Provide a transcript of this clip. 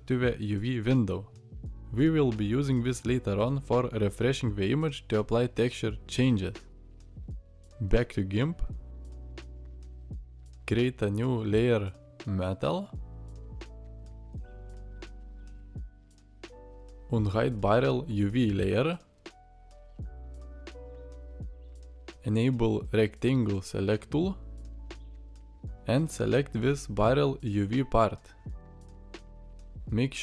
to the UV window. We will be using this later on for refreshing the image to apply texture changes. Back to GIMP. Create a new layer, metal. Unhide barrel UV layer. Enable rectangle select tool. And select this barrel UV part. Make